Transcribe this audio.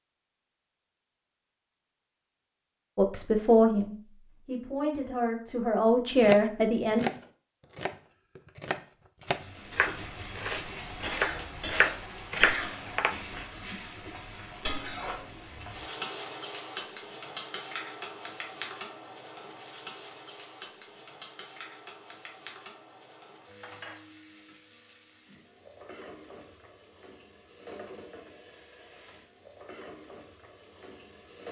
books before him. He pointed her to her old chair at the end.